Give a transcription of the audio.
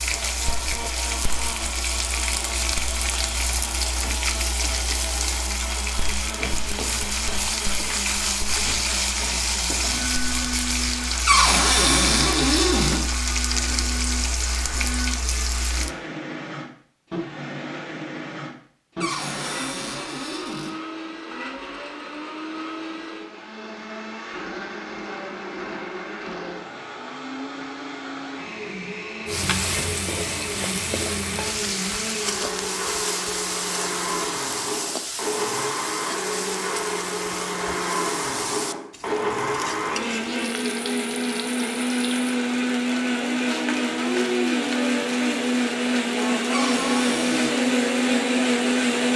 (no speech)